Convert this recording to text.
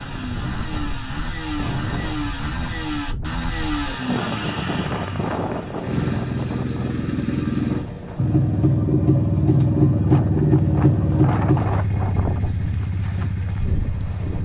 (no speech)